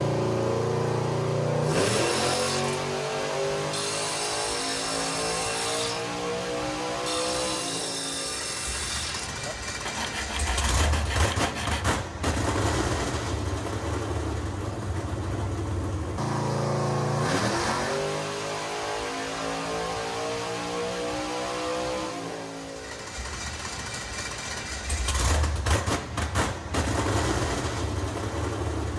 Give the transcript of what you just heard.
(no speech)